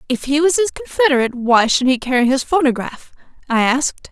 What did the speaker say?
"If he was his Confederate, why should he carry his phonograph?" I asked.